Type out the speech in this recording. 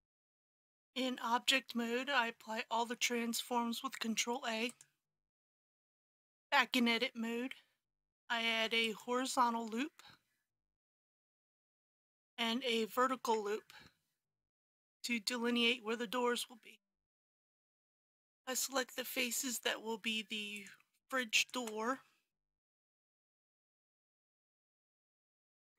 In object mode, I apply all the transforms with Control A. Back in edit mode, I add a horizontal loop and a vertical loop to delineate where the doors will be. I select the faces that will be the fridge door.